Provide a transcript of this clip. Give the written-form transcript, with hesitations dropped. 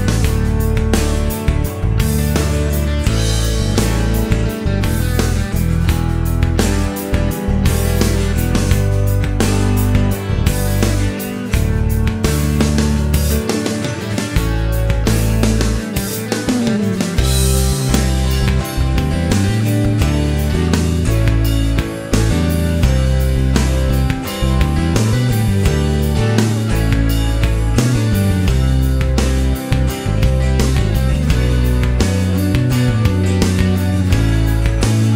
(no speech)